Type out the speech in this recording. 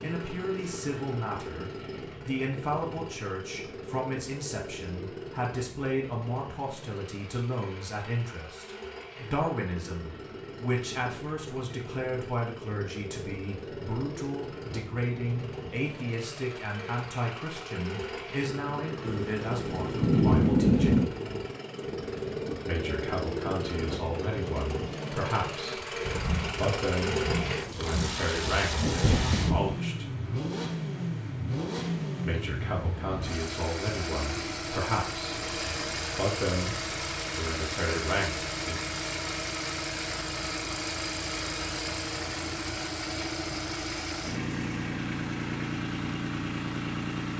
In a purely civil matter, the infallible Church, from its inception, had displayed a marked hostility to loans at interest. Darwinism, which at first was declared by the clergy to be brutal, degrading, atheistic, and anti-Christian, is now included as part of the Bible teaching. Major Cavalcanti is already one, perhaps, but then planetary rank acknowledged. Major Cavalcanti is already one, perhaps, but then planetary rank.